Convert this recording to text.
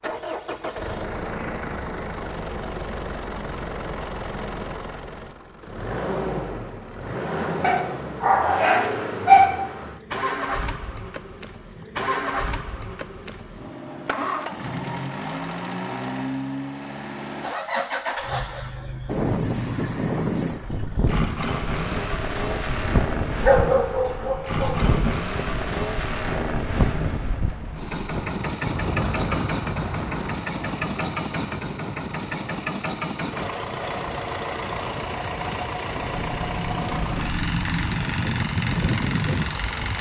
(no speech)